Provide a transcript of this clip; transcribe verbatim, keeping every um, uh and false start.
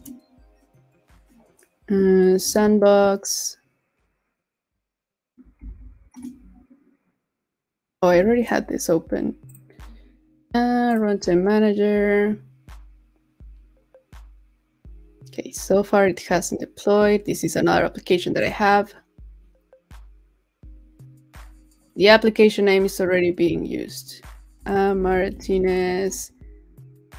Uh, sandbox. Oh, I already had this open. Uh, runtime manager. Okay, so far it hasn't deployed. This is another application that I have. The application name is already being used. Uh, Martinez